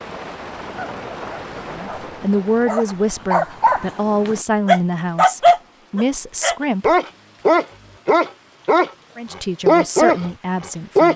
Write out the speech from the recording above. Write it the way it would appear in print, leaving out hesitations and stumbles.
And the word was whispered that all was silent in the house. Miss Scrimp, French teacher, was certainly absent from